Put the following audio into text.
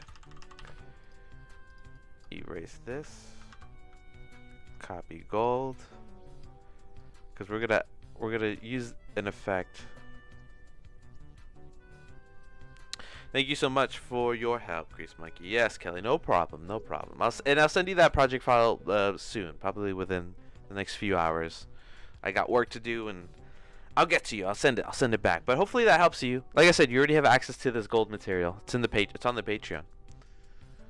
Erase this. Copy gold. Because we're gonna use an effect. Thank you so much for your help, Grease Monkey. Yes, Kelly, no problem, no problem. I'll send you that project file soon, probably within the next few hours. I got work to do, and I'll get to you. I'll send it back. But hopefully that helps you. Like I said, you already have access to this gold material. It's in the page. It's on the Patreon.